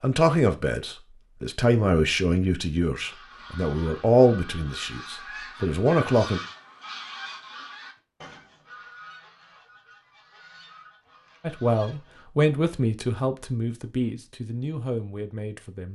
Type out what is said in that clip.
And talking of beds, it's time I was showing you to yours, and that we were all between the sheets. It was 1 o'clock. Well went with me to help to move the bees to the new home we had made for them.